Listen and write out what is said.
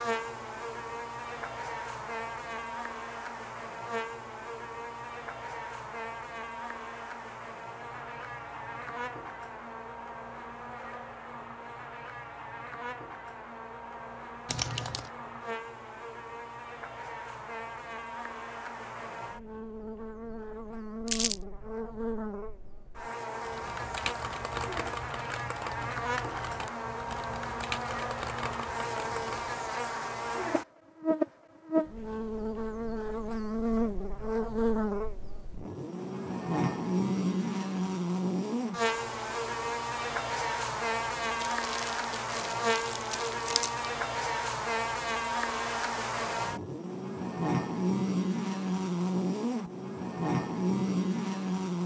(no speech)